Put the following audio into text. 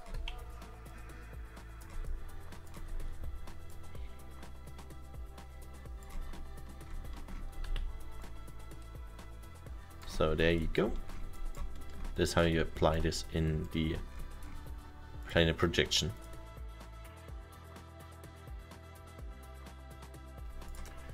So there you go. That's how you apply this in the planar projection.